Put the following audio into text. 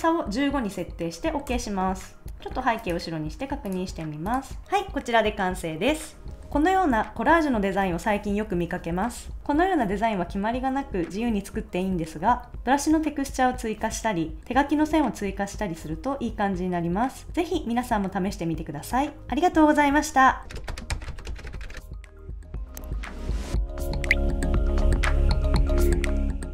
差を15に設定して OK します。ちょっと背景を後ろにして確認してみます。はい、こちらで完成です。このようなコラージュのデザインを最近よく見かけます。このようなデザインは決まりがなく自由に作っていいんですが、ブラシのテクスチャーを追加したり、手書きの線を追加したりするといい感じになります。ぜひ皆さんも試してみてください。ありがとうございました。